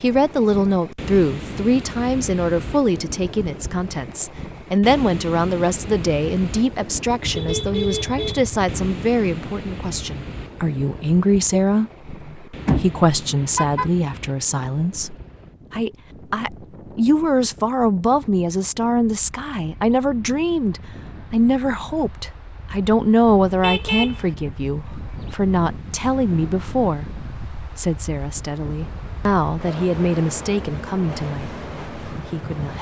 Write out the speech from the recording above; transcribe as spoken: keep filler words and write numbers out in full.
He read the little note through three times in order fully to take in its contents, and then went around the rest of the day in deep abstraction as though he was trying to decide some very important question. "Are you angry, Sarah?" he questioned sadly after a silence. I, I, you were as far above me as a star in the sky. I never dreamed, I never hoped. I don't know whether I can forgive you for not telling me before," said Sarah steadily. Now that he had made a mistake in coming tonight, he could not